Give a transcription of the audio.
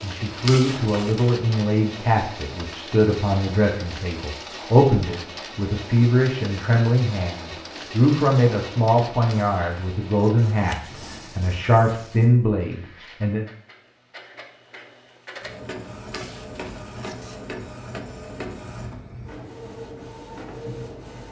She flew to a little inlaid casket which stood upon the dressing table, opened it with a feverish and trembling hand, drew from it a small poignard with a golden haft and a sharp, thin blade, and then